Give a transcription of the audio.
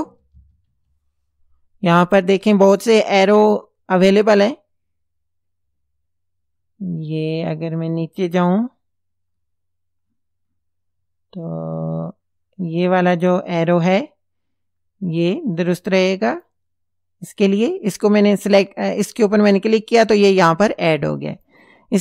यहां पर देखें बहुत से एरो अवेलेबल है। ये अगर मैं नीचे जाऊं तो ये वाला जो एरो है ये दुरुस्त रहेगा। इसके लिए इसको मैंने सिलेक्ट, इसके ऊपर मैंने क्लिक किया तो ये यहाँ पर ऐड हो गया।